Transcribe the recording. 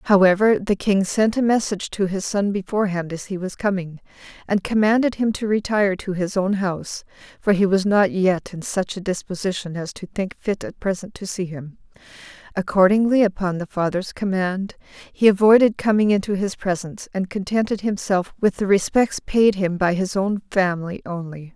However, the king sent a message to his son beforehand as he was coming, and commanded him to retire to his own house, for he was not yet in such a disposition as to think fit at present to see him. Accordingly, upon the father's command, he avoided coming into his presence, and contented himself with the respects paid him by his own family only.